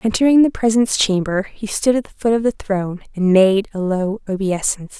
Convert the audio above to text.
Entering the presence chamber, he stood at the foot of the throne and made a low obeisance.